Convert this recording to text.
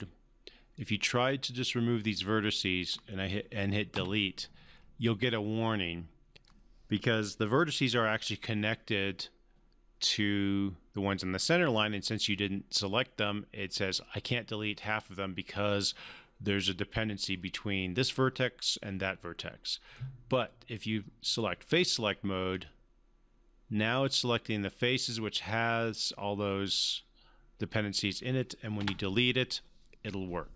if you try to just remove these vertices and I hit delete, you'll get a warning because the vertices are actually connected to the ones in the center line, and since you didn't select them, it says I can't delete half of them because there's a dependency between this vertex and that vertex. But if you select face select mode, now it's selecting the faces which has all those dependencies in it, and when you delete it, it'll work.